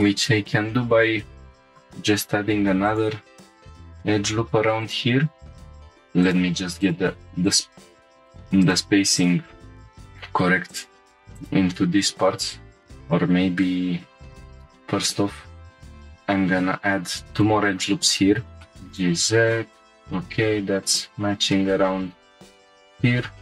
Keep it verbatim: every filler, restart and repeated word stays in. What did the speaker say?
which I can do by just adding another edge loop around here. Let me just get the, the, the spacing correct into these parts, or maybe first off I'm gonna add two more edge loops here. G Z, okay, that's matching around here.